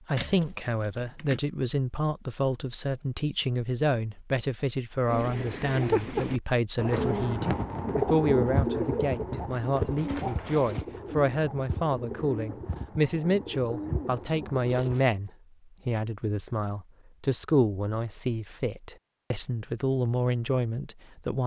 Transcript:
I think, however, that it was in part the fault of certain teaching of his own, better fitted for our understanding, that we paid so little heed. Before we were out of the gate, my heart leaped with joy, for I heard my father calling, "Mrs. Mitchell, I'll take my young men," he added with a smile, "to school when I see fit." I listened with all the more enjoyment, that while